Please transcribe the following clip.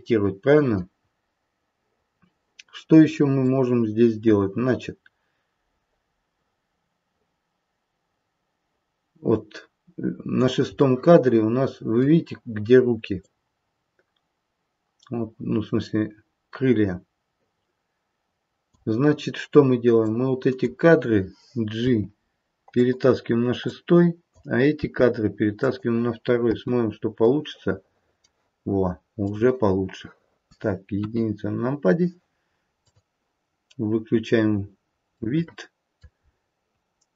корректировать, правильно? Что еще мы можем здесь сделать? Значит, вот на 6-м кадре у нас, вы видите, где руки? Вот, ну, в смысле, крылья. Значит, что мы делаем? Мы вот эти кадры G перетаскиваем на 6-й, а эти кадры перетаскиваем на 2-й. Смотрим, что получится. Во, уже получше. Так, единица на нампаде. Выключаем вид.